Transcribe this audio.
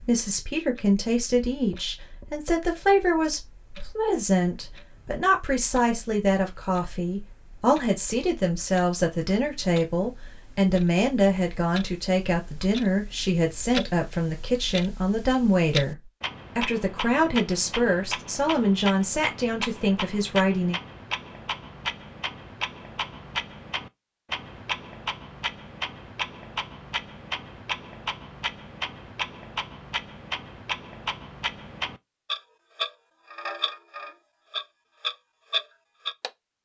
Mrs. Peterkin tasted each, and said the flavour was pleasant, but not precisely that of coffee. All had seated themselves at the dinner table, and Amanda had gone to take out the dinner she had sent up from the kitchen on the dumb waiter. After the crowd had dispersed, Solomon John sat down to think of his writing.